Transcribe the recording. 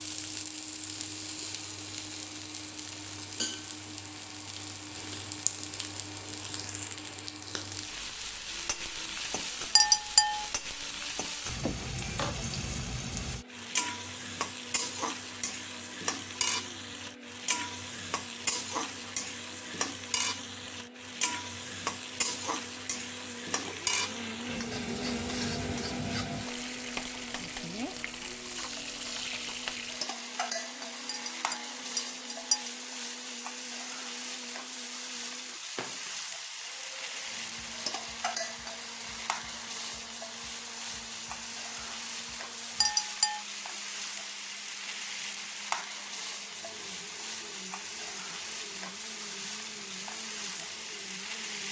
(no speech)